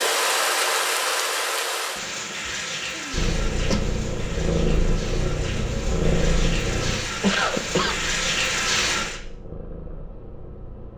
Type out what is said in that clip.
(no speech)